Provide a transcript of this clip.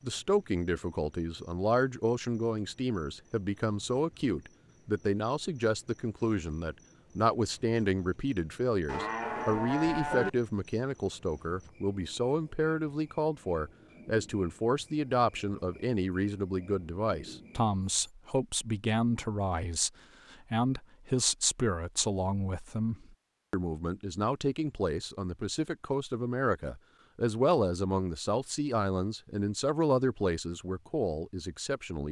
The stoking difficulties on large ocean-going steamers have become so acute that they now suggest the conclusion that, notwithstanding repeated failures, a really effective mechanical stoker will be so imperatively called for as to enforce the adoption of any reasonably good device. Tom's hopes began to rise, and his spirits along with them. The movement is now taking place on the Pacific coast of America, as well as among the South Sea Islands and in several other places where coal is exceptionally